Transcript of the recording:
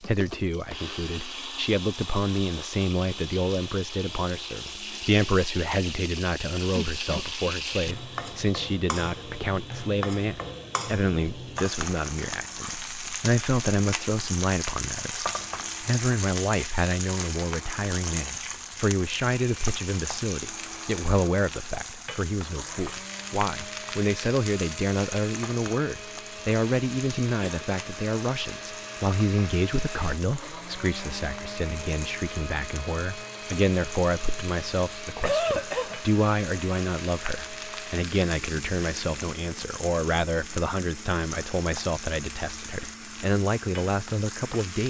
Hitherto, I concluded, she had looked upon me in the same light that the old Empress did upon her servant. The Empress who hesitated not to unrobe herself before her slave, since she did not account a slave a man. Evidently, this was not a mere accident, and I felt that I must throw some light upon matters. Never in my life had I known a more retiring man, for he was shy to the pitch of imbecility, yet well aware of the fact, for he was no fool. Why, when they settle here they dare not utter even a word. They are ready even to deny the fact that they are Russians. While he is engaged with a cardinal? Screeched the sacristan, again shrieking back in horror. Again, therefore, I put to myself the question, do I or do I not love her? And again I could return myself no answer, or rather, for the 100th time, I told myself that I detested her, and unlikely to last another couple of days.